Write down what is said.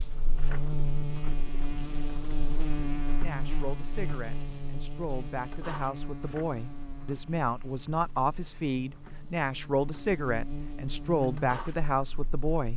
Nash rolled a cigarette and strolled back to the house with the boy. This mount was not off his feed. Nash rolled a cigarette and strolled back to the house with the boy.